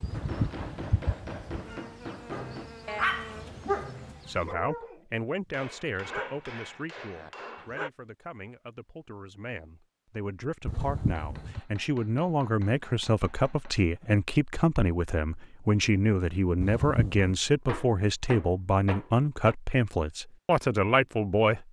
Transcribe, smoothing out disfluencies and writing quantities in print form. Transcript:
somehow, and went downstairs to open the street door, ready for the coming of the poulterer's man. They would drift apart now, and she would no longer make herself a cup of tea and keep company with him when she knew that he would never again sit before his table binding uncut pamphlets. "What a delightful boy!"